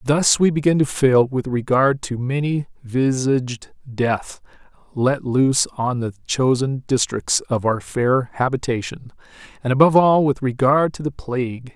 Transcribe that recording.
Thus we begin to fail with regard to many visaged death, let loose on the chosen districts of our fair habitation, and above all with regard to the plague,